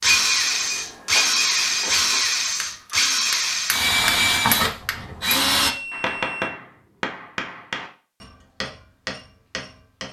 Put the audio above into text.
(no speech)